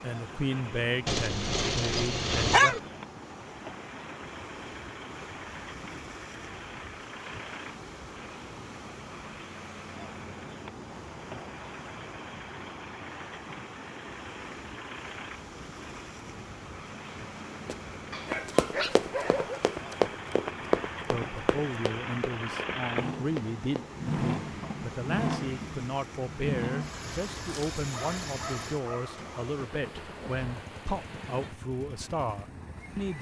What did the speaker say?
And the queen begged and prayed and wept. So Portfolio under his arm really did. But the lassie could not forbear just to open one of the doors a little bit when pop out flew a star.